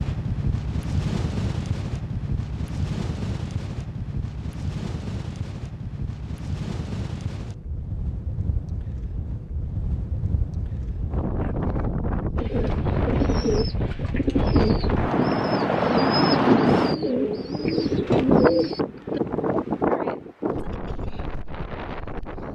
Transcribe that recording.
(no speech)